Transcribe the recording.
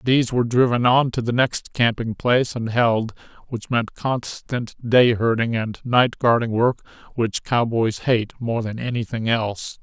These were driven on to the next camping place and held, which meant constant day herding and night guarding work, which cowboys hate more than anything else.